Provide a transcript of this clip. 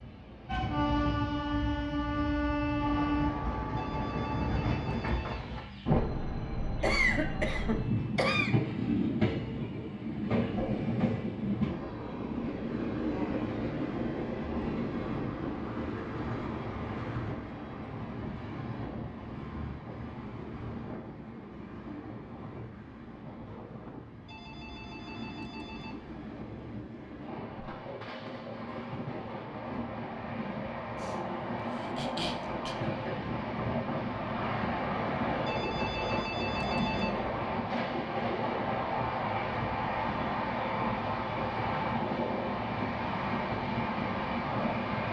(no speech)